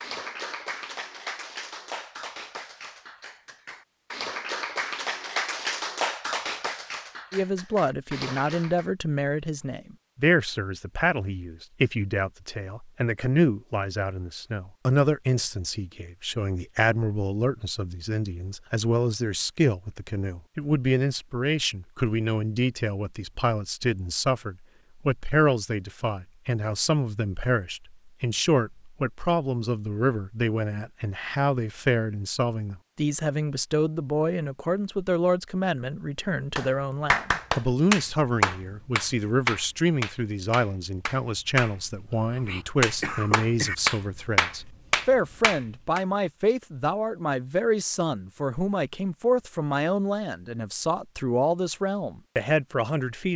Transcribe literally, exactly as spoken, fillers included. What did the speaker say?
Of his blood if you did not endeavor to merit his name. There, sir, is the paddle he used, if you doubt the tale, and the canoe lies out in the snow. Another instance he gave, showing the admirable alertness of these Indians, as well as their skill with the canoe. It would be an inspiration, could we know in detail what these pilots did and suffered, what perils they defied, and how some of them perished. In short, what problems of the river they went at, and how they fared in solving them. These, having bestowed the boy in accordance with their Lord's commandment, returned to their own land. A balloonist hovering here would see the river streaming through these islands in countless channels that wind and twist in a maze of silver threads. Fair friend, by my faith thou art my very son, for whom I came forth from my own land, and have sought through all this realm. Ahead for a hundred feet